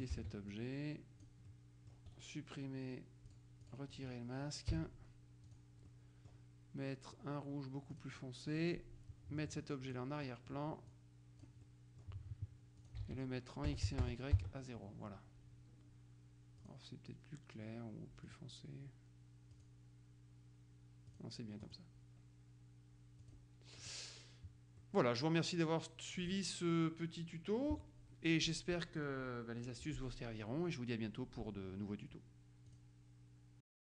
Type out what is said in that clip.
cet objet, supprimer, retirer le masque, mettre un rouge beaucoup plus foncé, mettre cet objet là en arrière-plan et le mettre en X et en Y à 0. Voilà. Alors c'est peut-être plus clair ou plus foncé. Non, c'est bien comme ça. Voilà, je vous remercie d'avoir suivi ce petit tuto et j'espère que les astuces vous serviront et je vous dis à bientôt pour de nouveaux tutos.